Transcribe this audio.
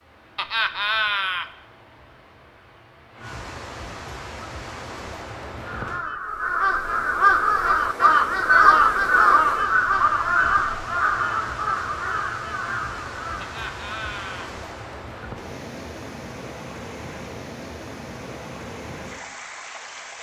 (no speech)